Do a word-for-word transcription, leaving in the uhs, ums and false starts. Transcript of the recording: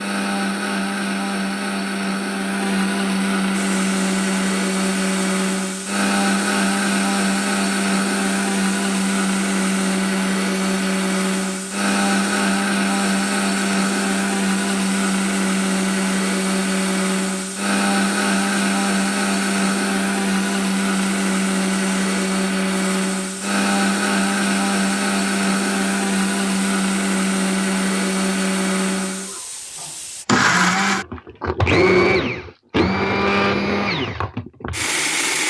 (no speech)